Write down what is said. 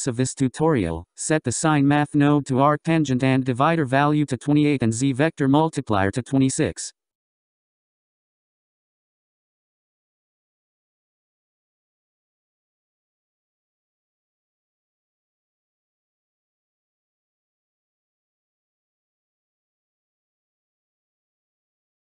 of this tutorial, set the sign math node to arctangent and divider value to 28 and z vector multiplier to 26.